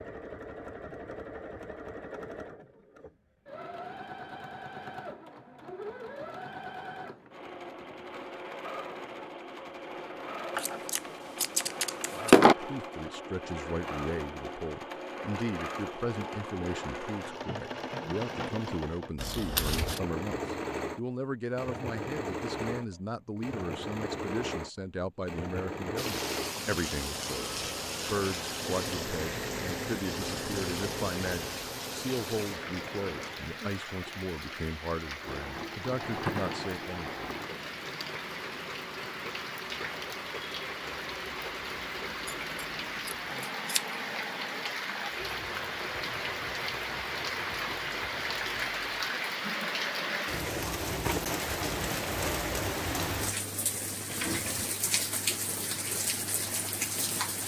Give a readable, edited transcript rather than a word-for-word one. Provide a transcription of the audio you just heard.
Stretches right away to the pole. Indeed, if your present information proves correct, we ought to come to an open sea during the summer months. You will never get out of my head that this man is not the leader of some expedition sent out by the American government. Everything was closed. Birds, quadrupeds, and amphibians disappeared as if by magic. Seal holes reclosed, and the ice once more became harder for him. The doctor could not say anything.